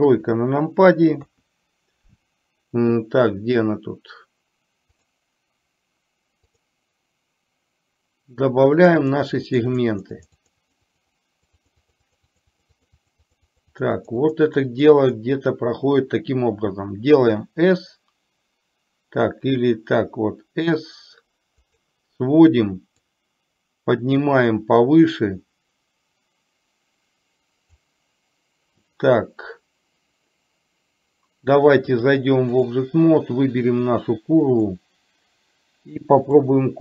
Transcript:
Тройка на нампаде. Так, где она тут? Добавляем наши сегменты. Так, вот это дело где-то проходит таким образом. Делаем S. Так, или так вот S. Сводим. Поднимаем повыше. Так. Давайте зайдем в Object Mode. Выберем нашу курву. И попробуем